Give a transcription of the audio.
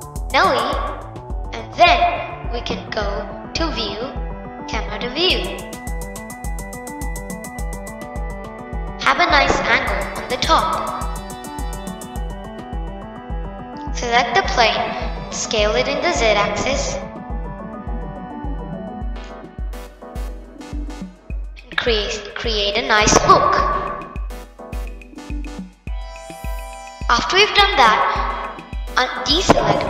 Noe, and then we can go to view, camera to view. Have a nice angle on the top. Select the plane, scale it in the Z-axis, and create a nice hook. After we've done that, deselect